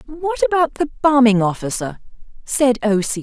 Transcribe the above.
"What about the bombing officer?" said O.C.